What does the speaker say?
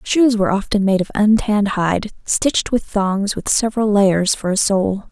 Shoes were often made of untanned hide, stitched with thongs with several layers for a sole.